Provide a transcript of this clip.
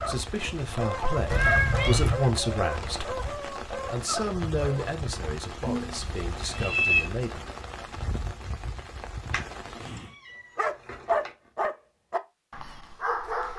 Suspicion of foul play was at once aroused, and some known emissaries of Boris being discovered in the neighbourhood.